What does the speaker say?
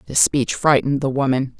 The speech frightened the woman.